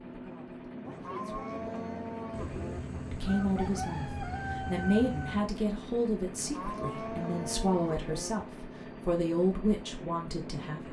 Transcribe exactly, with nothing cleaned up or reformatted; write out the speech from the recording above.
It came out of his mouth. The maiden had to get hold of it secretly and then swallow it herself, for the old witch wanted to have it.